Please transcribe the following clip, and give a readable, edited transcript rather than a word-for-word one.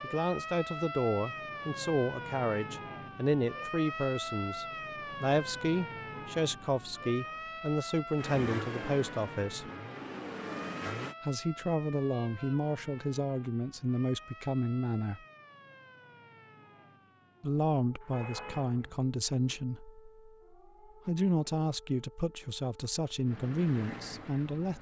He glanced out of the door and saw a carriage, and in it 3 persons: Laevsky, Sheshkovsky, and the superintendent of the post office. As he travelled along, he marshalled his arguments in the most becoming manner. Alarmed by this kind condescension, "I do not ask you to put yourself to such inconvenience, and a letter